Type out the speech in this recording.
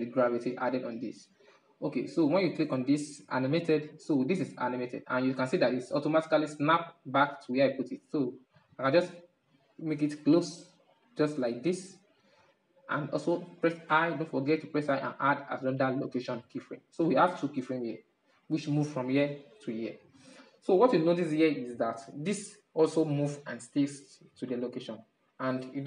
gravity added on this. Okay, so when you click on this animated, so this is animated, and you can see that it's automatically snapped back to where I put it. So I can just make it close just like this, and also press I. Don't forget to press I and add another location keyframe. So we have 2 keyframes here, which move from here to here. So what you notice here is that this also moves and sticks to the location, and